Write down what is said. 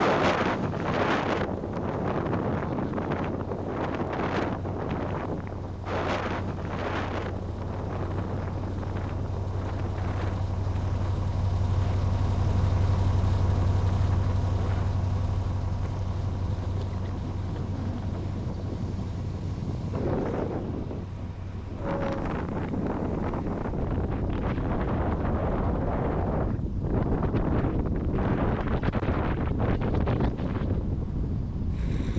(no speech)